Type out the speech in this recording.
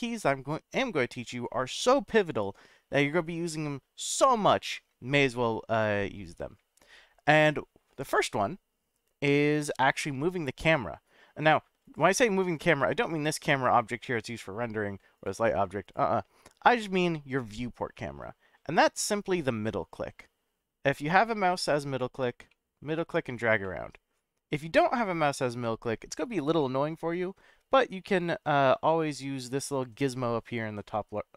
keys I am going to teach you are so pivotal that you're going to be using them so much, may as well use them. And the first one is actually moving the camera. And now, when I say moving the camera, I don't mean this camera object here it's used for rendering, or this light object. I just mean your viewport camera. And that's simply the middle click. If you have a mouse as middle click and drag around. If you don't have a mouse as middle click, it's going to be a little annoying for you, but you can always use this little gizmo up here in the top